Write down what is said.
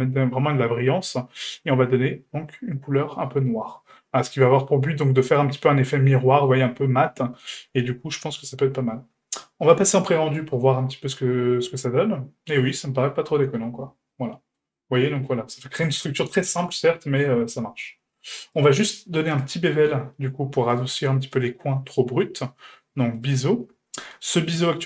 vraiment de la brillance, et on va donner donc une couleur un peu noire. Ce qui va avoir pour but donc de faire un petit peu un effet miroir, vous voyez, un peu mat, et du coup je pense que ça peut être pas mal. On va passer en pré-rendu pour voir un petit peu ce que ça donne, et oui, ça me paraît pas trop déconnant, quoi. Voilà. Vous voyez, donc voilà, ça fait créer une structure très simple, certes, mais ça marche. On va juste donner un petit bevel, du coup, pour adoucir un petit peu les coins trop bruts, donc biseau. Ce biseau actuellement,